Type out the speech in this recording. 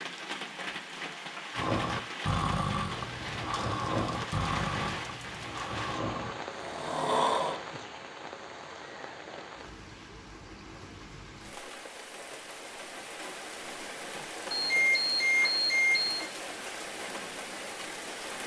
(no speech)